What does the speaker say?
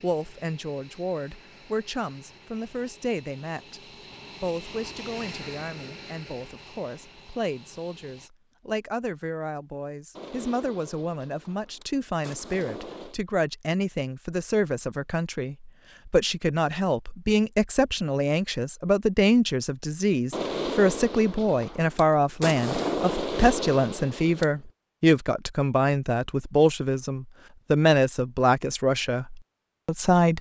Wolfe and George Warde were chums from the first day they met. Both wished to go into the army, and both, of course, played soldiers, like other virile boys. His mother was a woman of much too fine a spirit to grudge anything for the service of her country, but she could not help being exceptionally anxious about the dangers of disease for a sickly boy in a far-off land of pestilence and fever. "You've got to combine that with Bolshevism, the menace of Blackest Russia." Outside,